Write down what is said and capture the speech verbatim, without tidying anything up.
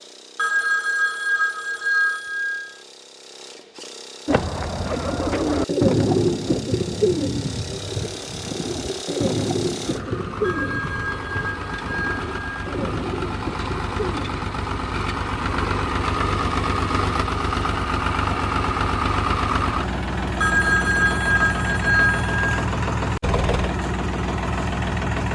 (no speech)